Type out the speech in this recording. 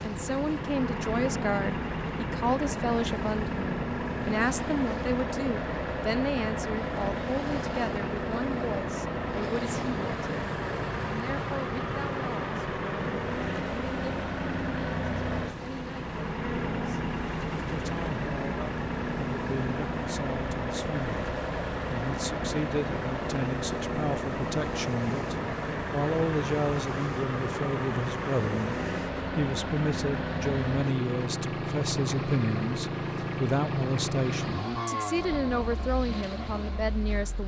And so when he came to Joyous Gard, he called his fellowship unto him, and asked them what they would do. Then they answered all wholly together with one voice, they would as he would. And therefore wit thou well, Sir Gawaine, you may live upon your means as well as any knight that hears. The town, however, had been reconciled to his family, and had succeeded in obtaining such powerful protection that, while all the Jarls of England were favoured his brethren, he was permitted during many years to profess his opinions without molestation. Succeeded in overthrowing him upon the bed nearest the